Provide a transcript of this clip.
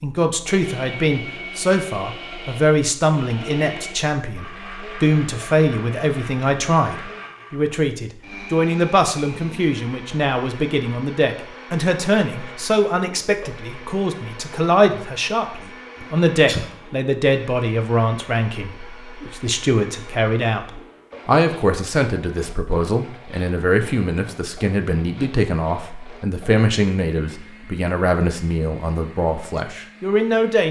In God's truth, I had been, so far, a very stumbling, inept champion, doomed to failure with everything I tried. He retreated, joining the bustle and confusion which now was beginning on the deck, and her turning so unexpectedly caused me to collide with her sharply. On the deck lay the dead body of Rance Rankin, which the stewards had carried out. I of course assented to this proposal, and in a very few minutes the skin had been neatly taken off, and the famishing natives began a ravenous meal on the raw flesh. "You're in no danger,"